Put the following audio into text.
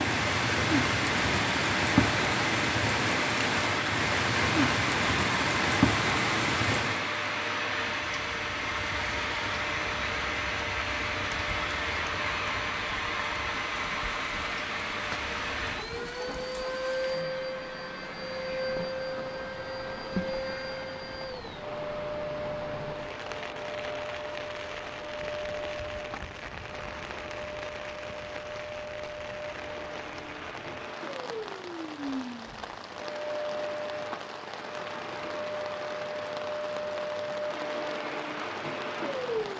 (no speech)